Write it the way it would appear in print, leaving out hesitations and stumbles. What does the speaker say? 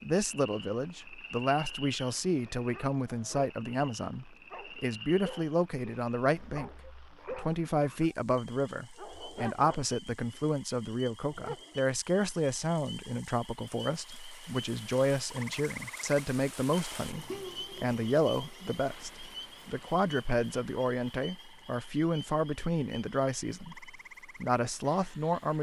This little village, the last we shall see till we come within sight of the Amazon, is beautifully located on the right bank, 25 feet above the river, and opposite the confluence of the Rio Coca. There is scarcely a sound in a tropical forest, which is joyous and cheering, said to make the most honey, and the yellow the best. The quadrupeds of the Oriente are few and far between in the dry season. Not a sloth nor armadillo